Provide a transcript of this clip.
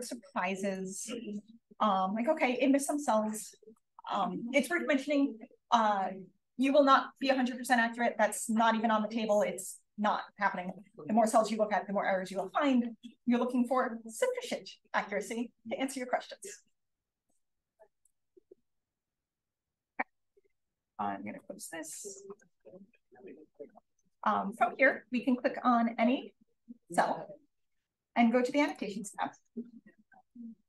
surprises. Like, okay, it missed some cells. It's worth mentioning, you will not be 100% accurate. That's not even on the table. It's not happening. The more cells you look at, the more errors you will find. You're looking for sufficient accuracy to answer your questions. Okay. I'm going to close this. From here, we can click on any cell and go to the annotations tab.